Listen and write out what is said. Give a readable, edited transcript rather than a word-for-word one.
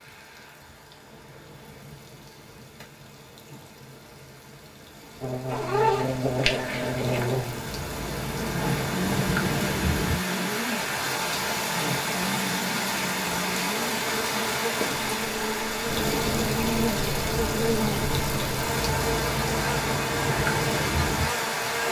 (no speech)